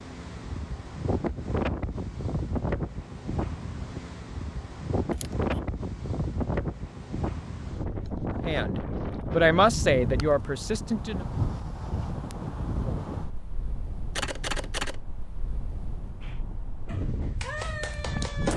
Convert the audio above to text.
But I must say that you are persistent in...